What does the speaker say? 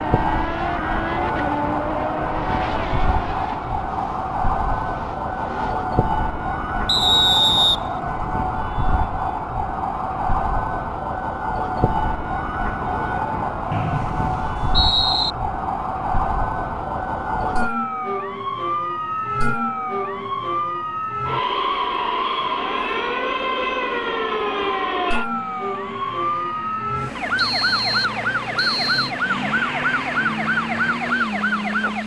(no speech)